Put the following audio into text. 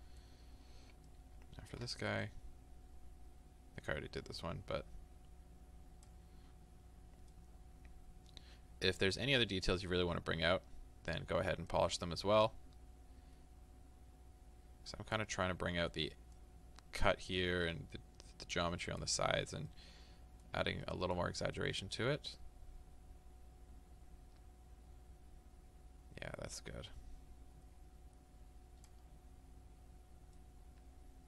Now for this guy, I think I already did this one, but if there's any other details you really want to bring out, then go ahead and polish them as well. So I'm kind of trying to bring out the cut here and the geometry on the sides and adding a little more exaggeration to it. Yeah, that's good.